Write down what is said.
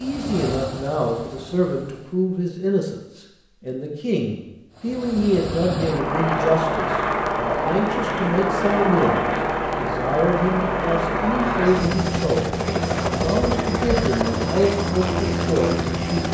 Easy enough now for the servant to prove his innocence, and the king, feeling he had done him an injustice, and anxious to make some amends, desired him to ask any favour he chose, and promised to give him the highest post at court if he